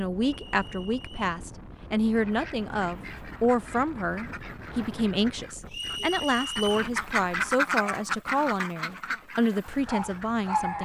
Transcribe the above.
A week after week passed, and he heard nothing of or from her. He became anxious, and at last lowered his pride so far as to call on Mary, under the pretense of buying something